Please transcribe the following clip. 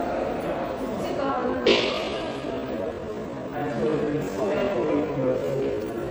(no speech)